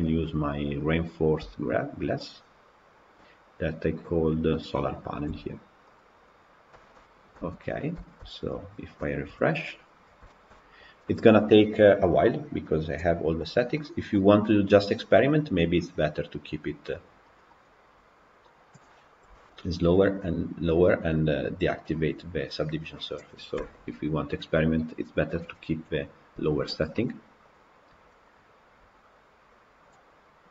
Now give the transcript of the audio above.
use my reinforced glass that I called solar panel here. Okay, so if I refresh, it's gonna take a while because I have all the settings. If you want to just experiment, maybe it's better to keep it lower and deactivate the subdivision surface. So if we want to experiment, it's better to keep the lower setting.